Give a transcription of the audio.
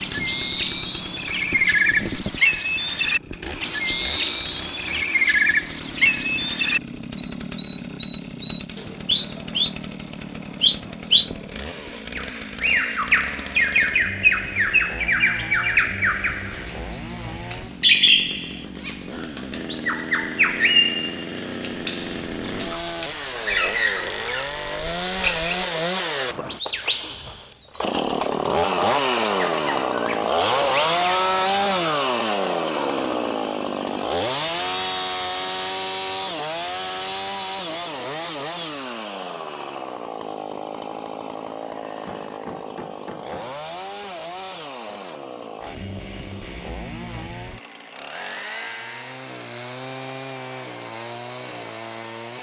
(no speech)